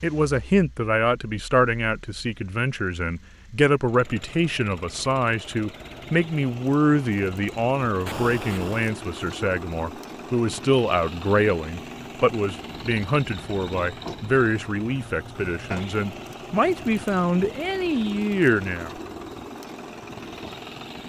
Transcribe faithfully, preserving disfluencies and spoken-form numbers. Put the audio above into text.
It was a hint that I ought to be starting out to seek adventures and get up a reputation of a size to make me worthy of the honor of breaking a lance with Sir Sagamore, who was still out grailing, but was being hunted for by various relief expeditions and might be found any year now.